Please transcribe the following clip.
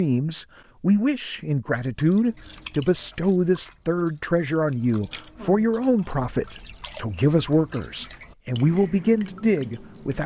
dreams, we wish, in gratitude, to bestow this third treasure on you for your own profit. So give us workers, and we will begin to dig without